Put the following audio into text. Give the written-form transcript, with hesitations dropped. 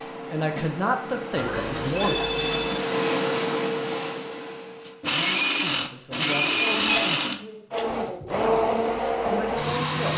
and I could not but think of more.